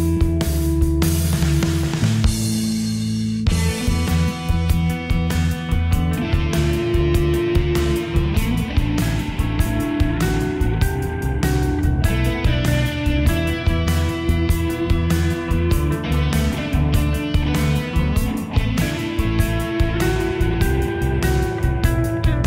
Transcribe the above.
(no speech)